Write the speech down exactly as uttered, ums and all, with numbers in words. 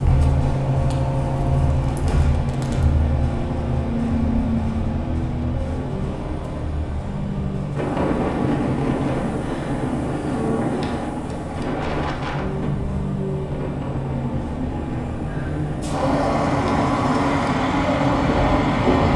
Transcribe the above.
(no speech)